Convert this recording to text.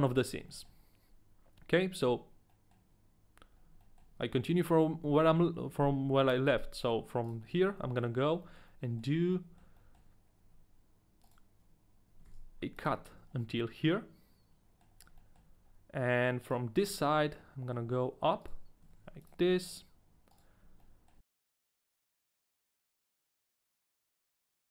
of the seams. Okay, so I continue from where I left. So from here I'm gonna go and do a cut until here, and from this side I'm gonna go up like this,